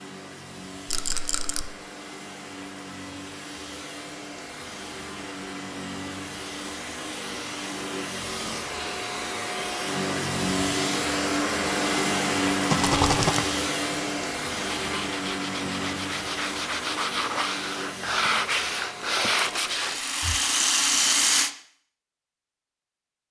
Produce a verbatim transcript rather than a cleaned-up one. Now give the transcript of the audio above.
(no speech)